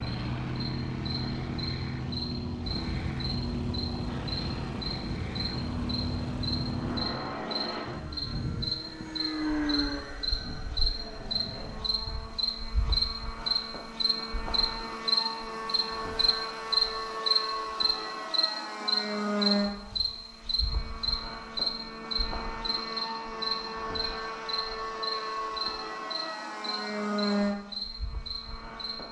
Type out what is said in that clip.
(no speech)